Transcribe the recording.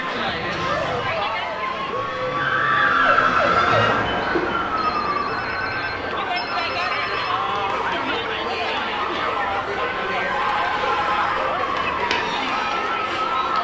(no speech)